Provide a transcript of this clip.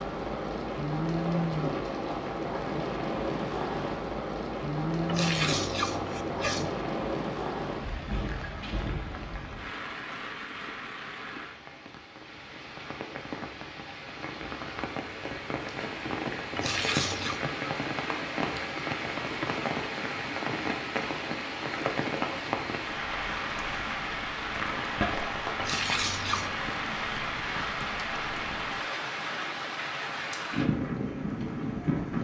(no speech)